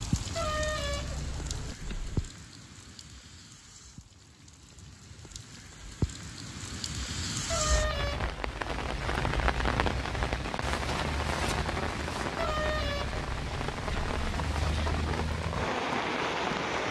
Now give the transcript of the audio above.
(no speech)